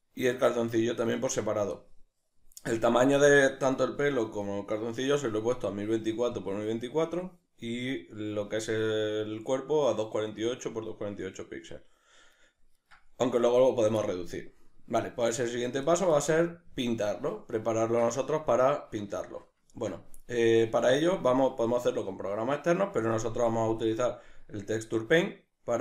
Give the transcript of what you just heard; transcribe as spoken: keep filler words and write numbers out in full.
y el calzoncillo también por separado. El tamaño de tanto el pelo como el calzoncillo se lo he puesto a mil veinticuatro por mil veinticuatro y lo que es el cuerpo a doscientos cuarenta y ocho por doscientos cuarenta y ocho píxeles. Aunque luego lo podemos reducir. Vale, pues el siguiente paso va a ser pintarlo, prepararlo nosotros para pintarlo. Bueno, eh, para ello vamos, podemos hacerlo con programas externos, pero nosotros vamos a utilizar el Texture Paint